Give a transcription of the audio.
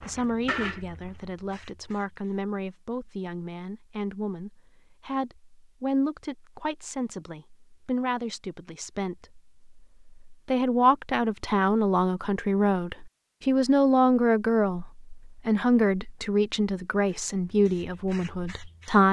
The summer evening together that had left its mark on the memory of both the young man and woman had, when looked at quite sensibly, been rather stupidly spent. They had walked out of town along a country road. She was no longer a girl, and hungered to reach into the grace and beauty of womanhood. Time